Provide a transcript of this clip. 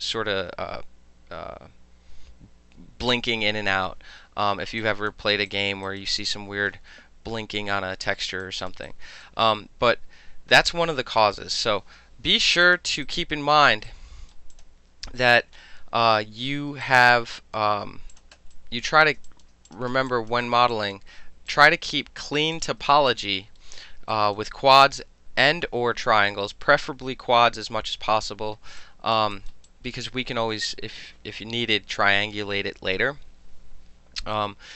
sort of blinking in and out. If you've ever played a game where you see some weird blinking on a texture or something. But that's one of the causes. So be sure to keep in mind that you have you try to remember when modeling, try to keep clean topology with quads and or triangles, preferably quads as much as possible, because we can always, if you needed, triangulate it later.